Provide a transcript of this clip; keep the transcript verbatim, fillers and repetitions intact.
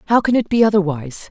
How can it be otherwise?